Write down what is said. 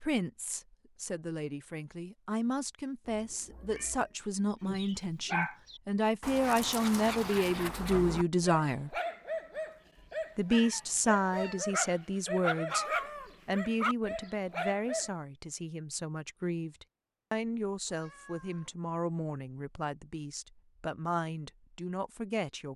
"Prince," said the lady frankly, "I must confess that such was not my intention, and I fear I shall never be able to do as you desire." The beast sighed as he said these words, and Beauty went to bed very sorry to see him so much grieved. "Mind yourself with him tomorrow morning," replied the beast, "but mind, do not forget your